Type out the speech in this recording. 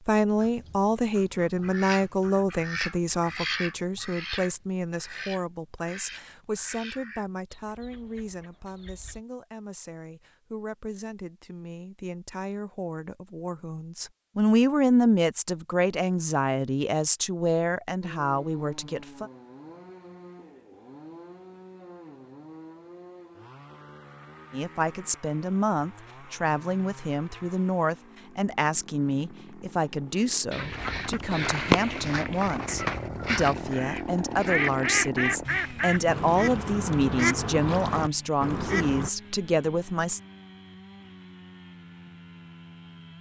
Finally, all the hatred and maniacal loathing for these awful creatures who had placed me in this horrible place was centered by my tottering reason upon this single emissary who represented to me the entire horde of Warhoons. When we were in the midst of great anxiety as to where and how we were to get if I could spend a month traveling with him through the north and asking me, if I could do so, to come to Hampton at once, Philadelphia, and other large cities, and at all of these meetings General Armstrong pleased, together with myself,